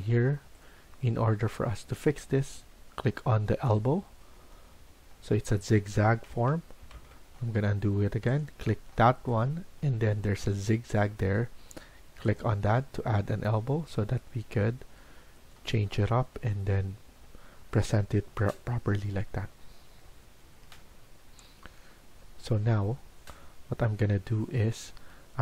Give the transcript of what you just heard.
Here, in order for us to fix this, click on the elbow. So it's a zigzag form. I'm gonna undo it again. Click that one, and then there's a zigzag there. Click on that to add an elbow so that we could change it up and then present it properly like that. So now what I'm gonna do is